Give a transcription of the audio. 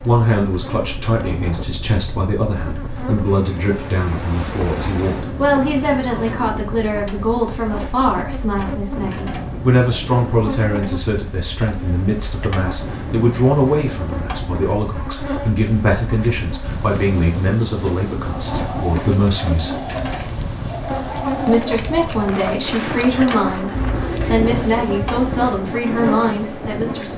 One hand was clutched tightly against his chest by the other hand, and blood dripped down upon the floor as he walked. "Well, he's evidently caught the glitter of the gold from afar," smiled Miss Maggie. Whenever strong proletarians asserted their strength in the midst of the mass, they were drawn away from the mass by the oligarchs and given better conditions by being made members of the labor castes or of the mercenaries. Mr. Smith one day, she freed her mind. Then Miss Maggie so seldom freed her mind that Mr.